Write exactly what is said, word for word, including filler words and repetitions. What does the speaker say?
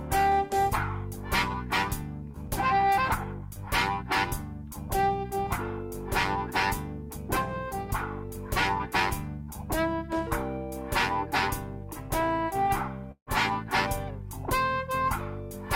(no speech)